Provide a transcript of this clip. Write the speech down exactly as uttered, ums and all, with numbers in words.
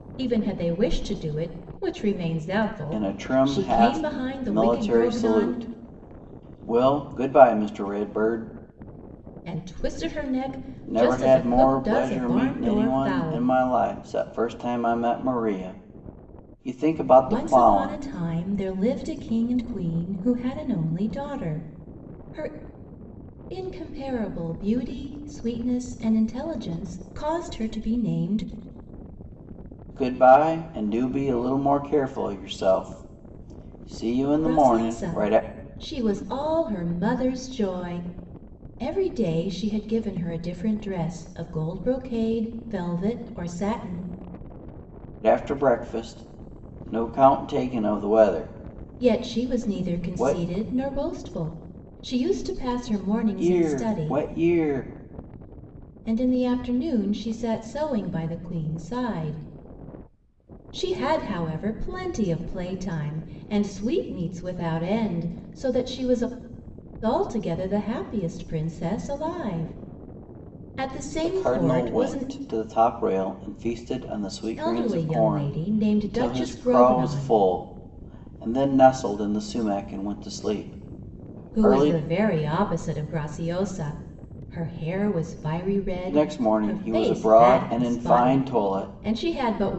even had they wished to do it, which remains doubtful. In a trim she half came behind the military salute. Well, goodbye, Mister Redbird. And twisted her neck. Never just had more pleasure meeting anyone foul. in my life, except first time I met Maria. You think about the Once plowing. Once upon a time, there lived a king and queen who had an only daughter. Her incomparable beauty, sweetness, and intelligence caused her to be named. Goodbye, and do be a little more careful of yourself. See you in the morning, right at... She was all her mother's joy. Every day she had given her a different dress of gold brocade, velvet, or satin. After breakfast, no count taken of the weather. Yet she was neither conceited what? nor boastful. She used to pass her mornings year, in study. What year? And in the afternoon she sat sewing by the queen's side. She had, however, plenty of playtime, and sweetmeats without end, so that she was a altogether the happiest princess alive. At the same the cardinal court was went to the top rail and feasted on the sweet grains of corn lady named till Duchess his craw was full, and then nestled in the sumac and went to sleep. Who Early, was the very opposite of Graciosa. Her hair was fiery red. Next morning he was abroad and in fine toilet, and she had but